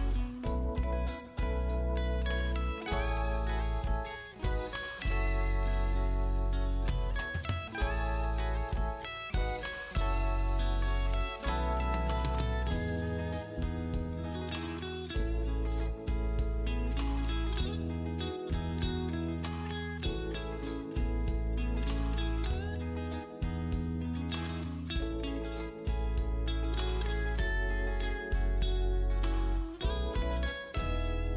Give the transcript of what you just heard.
(no speech)